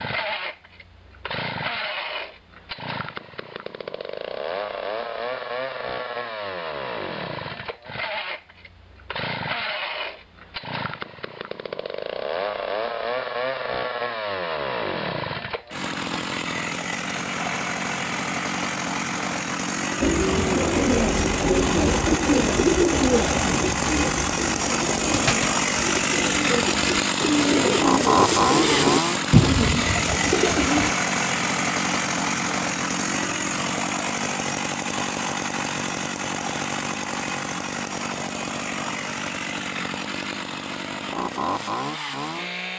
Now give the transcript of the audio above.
(no speech)